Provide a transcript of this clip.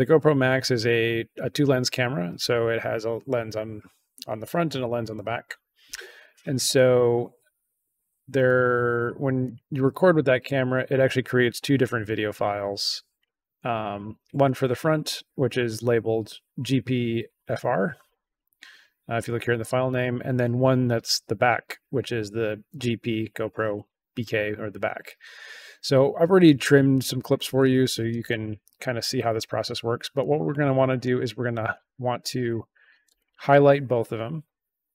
The GoPro Max is a 2-lens camera, so it has a lens on the front and a lens on the back. And so when you record with that camera, it actually creates 2 different video files. One for the front, which is labeled GPFR, if you look here in the file name, and then one that's the back, which is the GP GoPro BK, or the back. So I've already trimmed some clips for you so you can kind of see how this process works. But what we're going to want to do is we're going to want to highlight both of them.